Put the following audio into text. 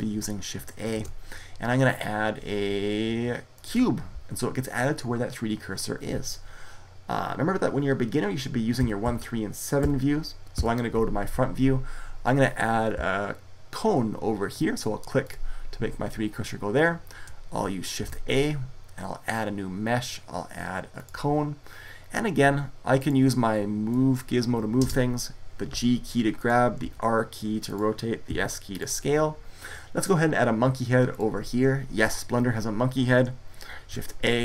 be using Shift A. And I'm going to add a cube. And so it gets added to where that 3D cursor is. Remember that when you're a beginner, you should be using your 1, 3, and 7 views. So I'm going to go to my front view. I'm going to add a cone over here. So I'll click to make my 3D cursor go there. I'll use Shift A, and I'll add a new mesh. I'll add a cone. And again, I can use my move gizmo to move things, the G key to grab, the R key to rotate, the S key to scale. Let's go ahead and add a monkey head over here. Yes, Blender has a monkey head. Shift A.